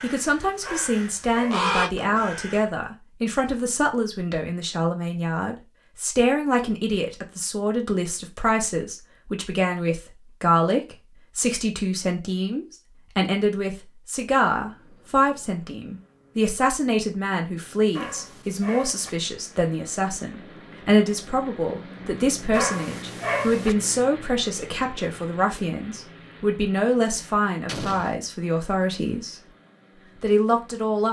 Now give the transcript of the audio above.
He could sometimes be seen standing by the hour together in front of the sutler's window in the Charlemagne yard, staring like an idiot at the sordid list of prices, which began with garlic, 62 centimes, and ended with cigar, 5 centimes. The assassinated man who flees is more suspicious than the assassin, and it is probable that this personage, who had been so precious a capture for the ruffians, would be no less fine a prize for the authorities. That he locked it all up